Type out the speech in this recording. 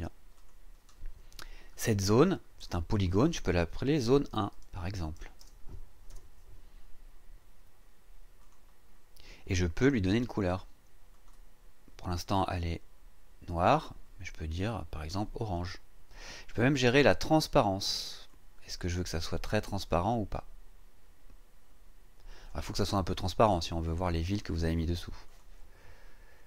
Cette zone, c'est un polygone, je peux l'appeler zone 1, par exemple. Et je peux lui donner une couleur. Pour l'instant, elle est noire, mais je peux dire, par exemple, orange. Je peux même gérer la transparence. Est-ce que je veux que ça soit très transparent ou pas? Il faut que ça soit un peu transparent si on veut voir les villes que vous avez mis dessous.